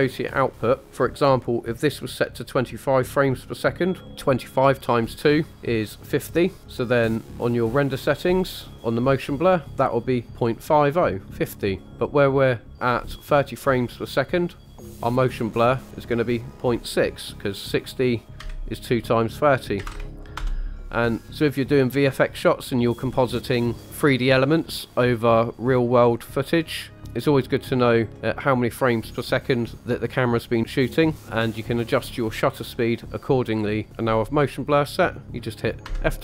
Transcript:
associate output. For example, if this was set to 25 frames per second, 25 times 2 is 50. So then on your render settings, on the motion blur, that will be 0.50, 50. But where we're at 30 frames per second, our motion blur is going to be 0.6, because 60 is 2 times 30. And so if you're doing VFX shots and you're compositing 3D elements over real world footage, it's always good to know how many frames per second that the camera's been shooting, and you can adjust your shutter speed accordingly. And now with motion blur set, you just hit F12